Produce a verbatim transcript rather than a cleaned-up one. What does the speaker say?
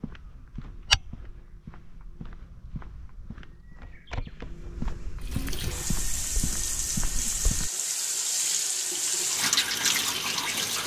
(no speech)